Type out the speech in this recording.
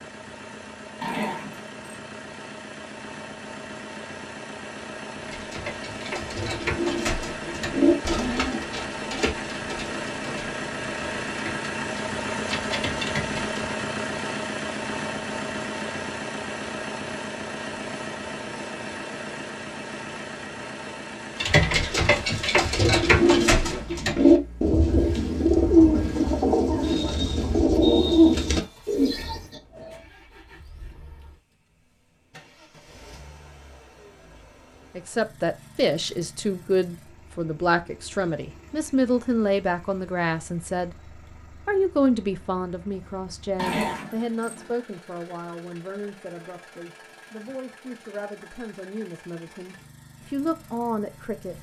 Except that fish is too good for the black extremity. Miss Middleton lay back on the grass and said, "Are you going to be fond of me, Crossjay?" They had not spoken for a while when Vernon said abruptly, "The boy's future rather depends on you, Miss Middleton. If you look on at cricket